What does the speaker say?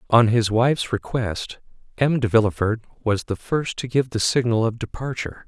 On his wife's request, M. de Villefort was the first to give the signal of departure.